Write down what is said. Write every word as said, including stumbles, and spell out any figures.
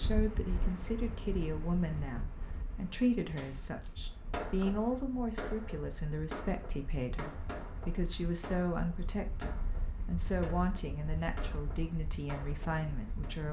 showed that he considered Kitty a woman now, and treated her as such, being all the more scrupulous in the respect he paid her, because she was so unprotected, and so wanting in the natural dignity and refinement which are